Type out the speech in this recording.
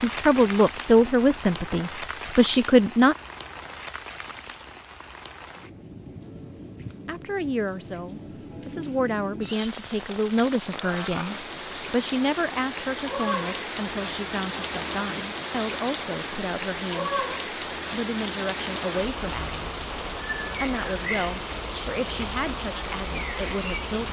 His troubled look filled her with sympathy, but she could not. After a year or so, Mrs. Wardour began to take a little notice of her again, but she never asked her to Thornwick until she found herself dying. The child also put out her hand, but in the direction away from Agnes. And that was well, for if she had touched Agnes, it would have killed her.